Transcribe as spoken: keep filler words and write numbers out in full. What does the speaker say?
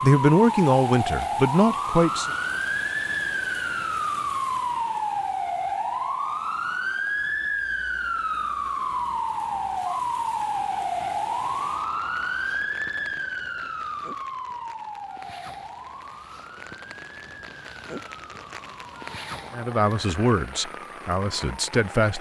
They have been working all winter, but not quite... Out of Alice's words, Alice stood steadfast